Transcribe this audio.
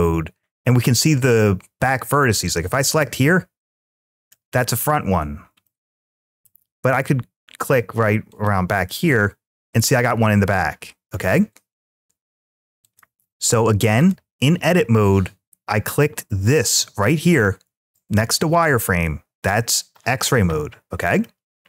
node, and we can see the back vertices. Like if I select here, that's a front one. But I could click right around back here and see I got one in the back. Okay. So again, in edit mode, I clicked this right here next to wireframe. That's X-ray mode. Okay.